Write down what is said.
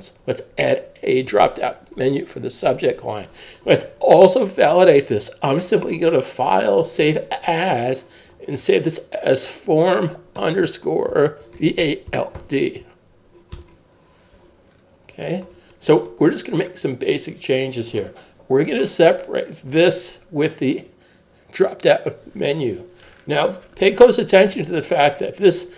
Let's add a drop-down menu for the subject line. Let's also validate this. I'm simply going to File, Save As, and save this as form_VALD. Okay, so we're just going to make some basic changes here. We're going to separate this with the drop-down menu. Now, pay close attention to the fact that this